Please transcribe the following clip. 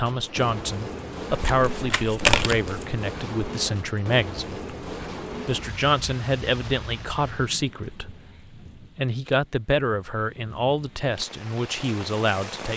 Thomas Johnson, a powerfully built engraver connected with the Century magazine. Mr. Johnson had evidently caught her secret, and he got the better of her in all the tests in which he was allowed to take